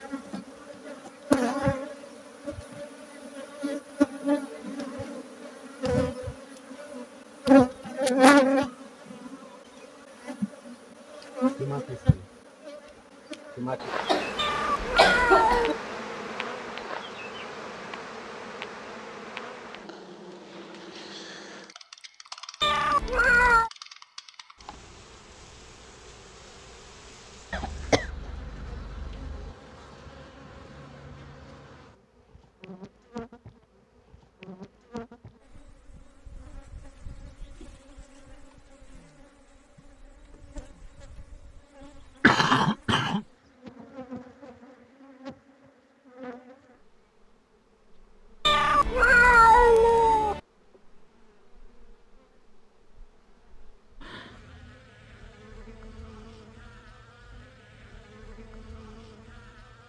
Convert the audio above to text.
(no speech)